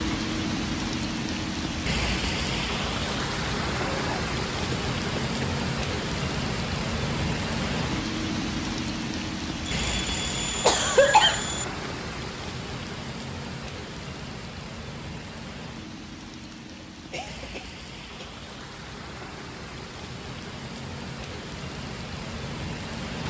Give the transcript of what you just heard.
(no speech)